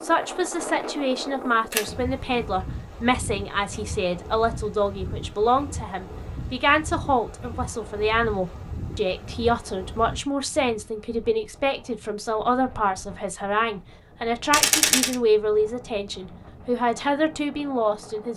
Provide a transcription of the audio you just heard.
Such was the situation of matters when the pedlar, missing, as he said, a little doggy which belonged to him, began to halt and whistle for the animal. He uttered much more sense than could have been expected from some other parts of his harangue, and attracted even Waverley's attention, who had hitherto been lost in his